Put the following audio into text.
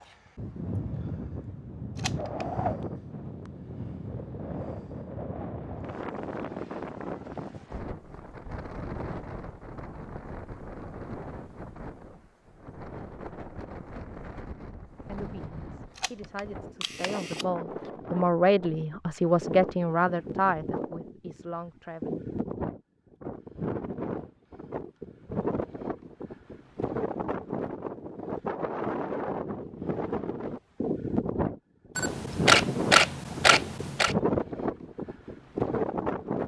He decided to stay on the boat the more readily, as he was getting rather tired with his long travel.